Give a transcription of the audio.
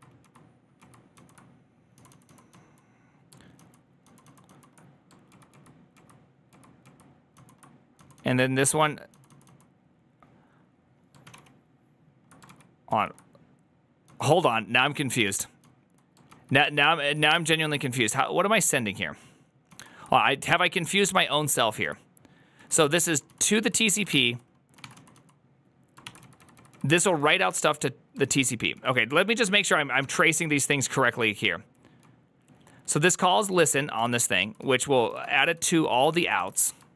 And then this one on. Hold on. Now I'm confused. Now I'm genuinely confused. What am I sending here? Have I confused my own self here? So this is to the TCP. This will write out stuff to the TCP. Okay, let me just make sure I'm tracing these things correctly here. So this calls listen on this thing, which will add it to all the outs.